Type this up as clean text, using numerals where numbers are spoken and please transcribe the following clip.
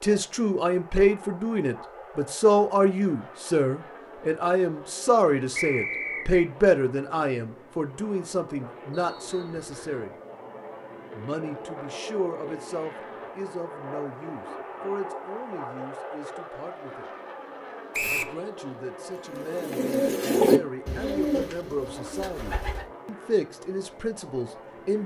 'Tis true I am paid for doing it, but so are you, sir, and I am sorry to say it, paid better than I am for doing something not so necessary. Money, to be sure of itself, is of no use, for its only use is to part with it. I grant you that such a man may be a very admirable member of society, fixed in his principles,